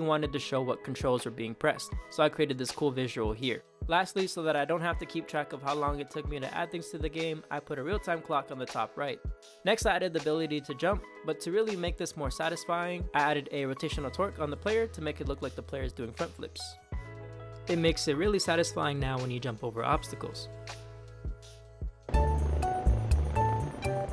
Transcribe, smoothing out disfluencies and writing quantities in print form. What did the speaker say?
wanted to show what controls are being pressed, so I created this cool visual here. Lastly, so that I don't have to keep track of how long it took me to add things to the game, I put a real-time clock on the top right. Next, I added the ability to jump, but to really make this more satisfying, I added a rotational torque on the player to make it look like the player is doing front flips. It makes it really satisfying now when you jump over obstacles.